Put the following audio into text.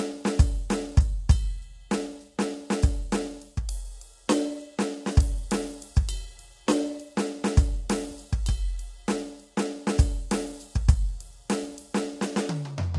(no speech)